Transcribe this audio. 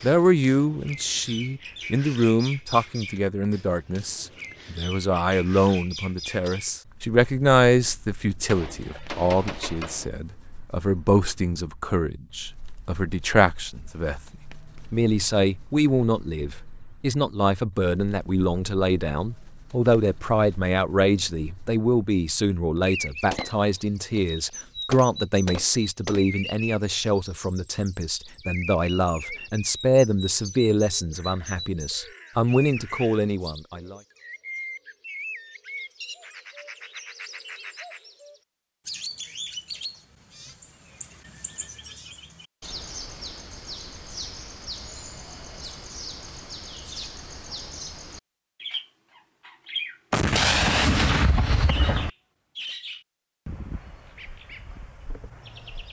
There were you and she in the room, talking together in the darkness. There was I alone upon the terrace." She recognized the futility of all that she had said, of her boastings of courage, of her detractions of Ethne. "Merely say, 'We will not live.' Is not life a burden that we long to lay down? Although their pride may outrage thee, they will be, sooner or later, baptized in tears. Grant that they may cease to believe in any other shelter from the tempest than thy love, and spare them the severe lessons of unhappiness. Unwilling to call anyone I like."